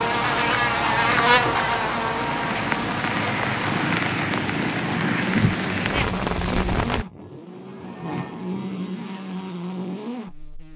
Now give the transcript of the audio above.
(no speech)